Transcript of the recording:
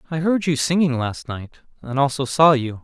I heard you singing last night, and also saw you.